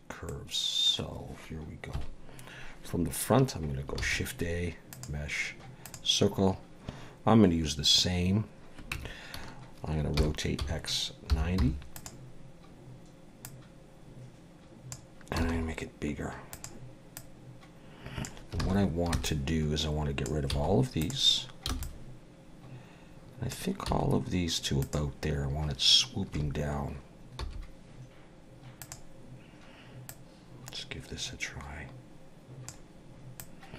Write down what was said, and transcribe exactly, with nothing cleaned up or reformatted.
curves. So here we go. From the front, I'm going to go Shift A, mesh, circle. I'm going to use the same. I'm going to rotate X ninety. And I'm going to make it bigger. And what I want to do is I want to get rid of all of these. I think all of these to about there. I want it swooping down. Let's give this a try.